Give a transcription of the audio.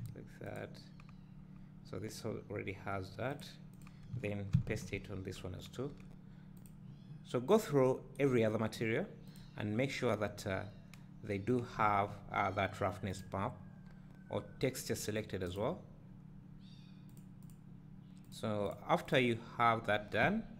like that. So this already has that. Then paste it on this one as too. So go through every other material and make sure that they do have that roughness map or texture selected as well. So after you have that done,